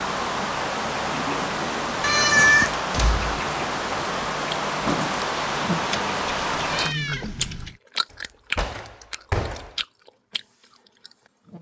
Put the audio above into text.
(no speech)